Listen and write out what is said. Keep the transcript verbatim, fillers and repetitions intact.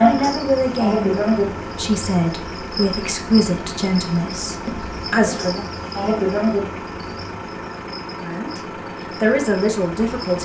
I never will again, she said with exquisite gentleness. As for that, and there is a little difficulty